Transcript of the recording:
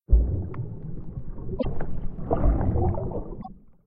(no speech)